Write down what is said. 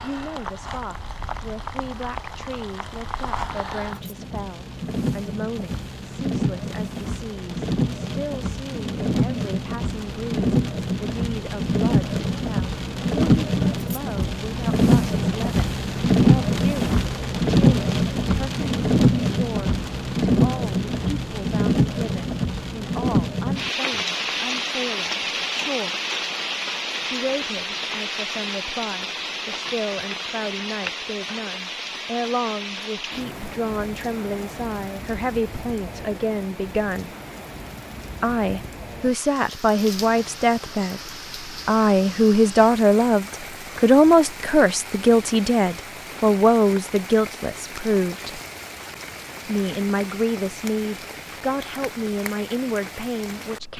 You know the spot where 3 black trees lift up their branches fell, and moaning, ceaseless as the seas, still soothe in every passing breeze the deed of blood to tell. Will you keep love without lust's leaven? Love dearly, perfect, pure, to all with equal bounty given, in all unfailing, sure. He waited, as for some reply. The still and cloudy night gave none. Ere long, with deep-drawn, trembling sigh, her heavy plaint again begun. I, who sat by his wife's deathbed, I, who his daughter loved, could almost curse the guilty dead, for woes the guiltless proved. Me in my grievous need, God help me in my inward pain, which